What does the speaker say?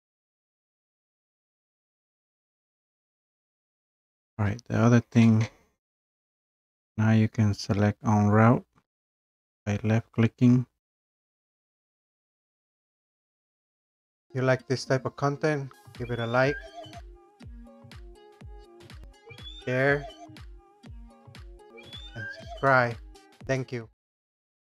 All right, the other thing, now you can select on route by left clicking. If you like this type of content, give it a like, share, and subscribe. Thank you.